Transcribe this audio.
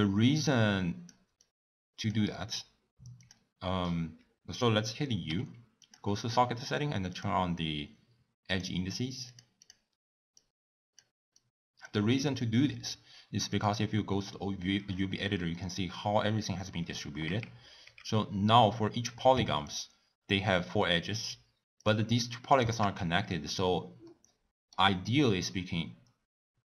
The reason to do that, so let's hit U, go to socket setting and then turn on the edge indices. The reason to do this is because if you go to the UV editor, you can see how everything has been distributed. So now for each polygons, they have 4 edges, but these 2 polygons are connected. So ideally speaking,